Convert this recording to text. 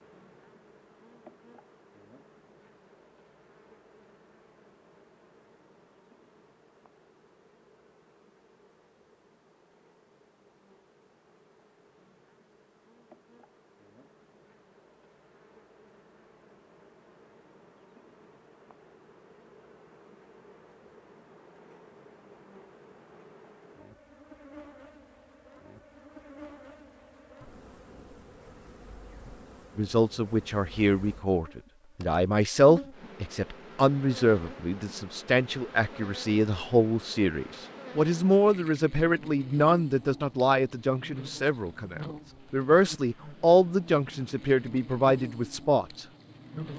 results of which are here recorded, and I myself accept unreservedly the substantial accuracy of the whole series. What is more, there is apparently none that does not lie at the junction of several canals. Reversely, all the junctions appear to be provided with spots.